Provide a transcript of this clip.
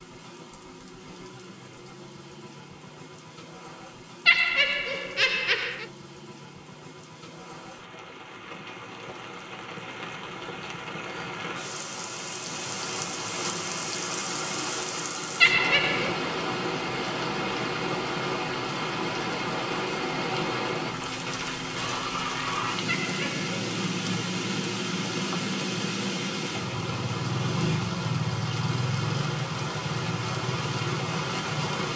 (no speech)